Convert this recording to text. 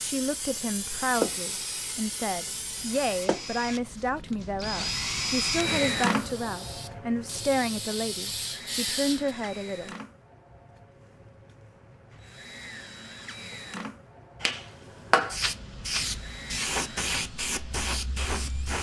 She looked at him proudly, and said, "Yea, but I misdoubt me thereof." He still had his back to Ralph, and was staring at the lady. She turned her head a little.